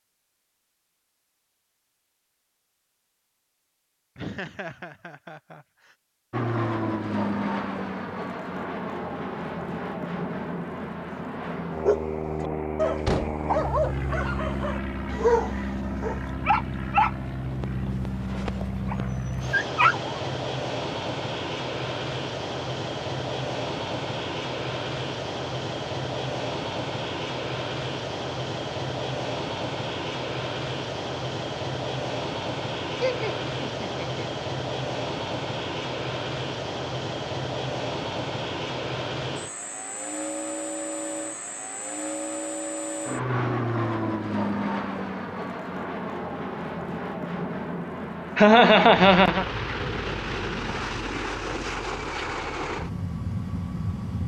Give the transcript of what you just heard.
(no speech)